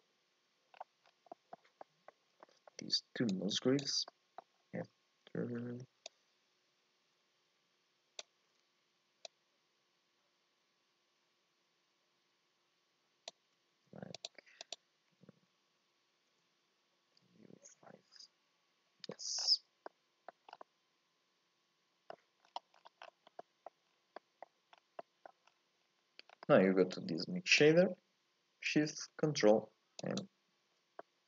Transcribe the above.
these 2 Musgraves after U5. Yes. Now you go to this mix shader, Shift, Control, and